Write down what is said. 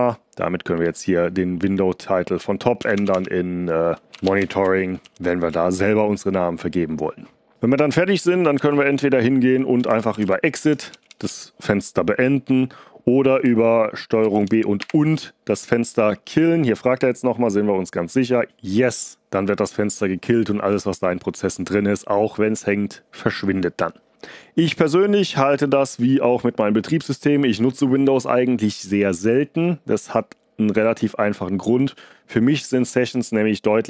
Damit können wir jetzt hier den Window-Title von Top ändern in Monitoring, wenn wir da selber unsere Namen vergeben wollen. Wenn wir dann fertig sind, dann können wir entweder hingehen und einfach über Exit das Fenster beenden oder über STRG B und das Fenster killen. Hier fragt er jetzt nochmal, sind wir uns ganz sicher? Yes, dann wird das Fenster gekillt und alles, was da in Prozessen drin ist, auch wenn es hängt, verschwindet dann. Ich persönlich halte das wie auch mit meinem Betriebssystem. Ich nutze Windows eigentlich sehr selten. Das hat einen relativ einfachen Grund. Für mich sind Sessions nämlich deutlich